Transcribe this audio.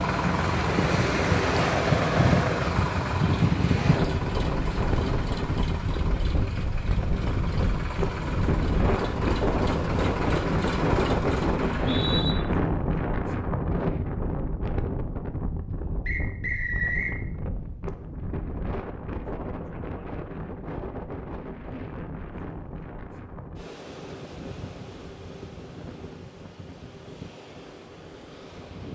(no speech)